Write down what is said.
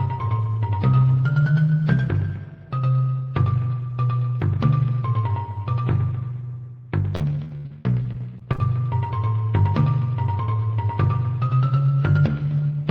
(no speech)